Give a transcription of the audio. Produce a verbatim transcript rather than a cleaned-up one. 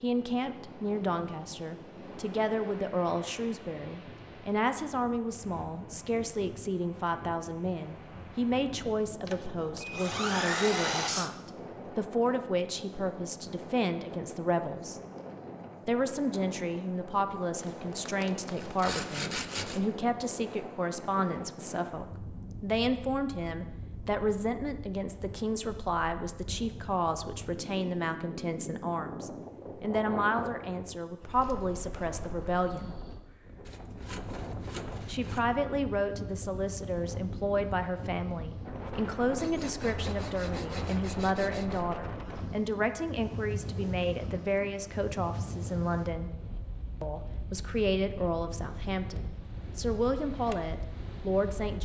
He encamped near Doncaster, together with the Earl of Shrewsbury, and as his army was small, scarcely exceeding five thousand men, he made choice of a post where he had a river in front, the ford of which he purposed to defend against the rebels. There were some gentry whom the populace had constrained to take part with him, and who kept a secret correspondence with Suffolk. They informed him that resentment against the king's reply was the chief cause which retained the malcontents in arms, and that a milder answer would probably suppress the rebellion. She privately wrote to the solicitors employed by her family, enclosing a description of Dermody and his mother and daughter, and directing inquiries to be made at the various coach offices in London. Was created Earl of Southampton. Sir William Paulet, Lord Saint